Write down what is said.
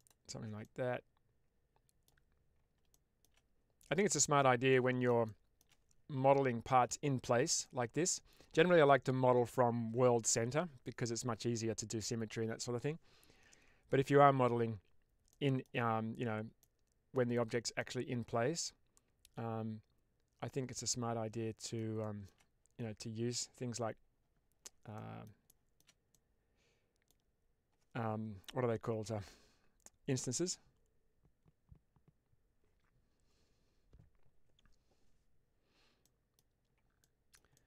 Something like that. I think it's a smart idea when you're modeling parts in place like this. Generally, I like to model from world center because it's much easier to do symmetry and that sort of thing. But if you are modeling in, you know, when the object's actually in place, I think it's a smart idea to, you know, to use things like, what are they called? Instances.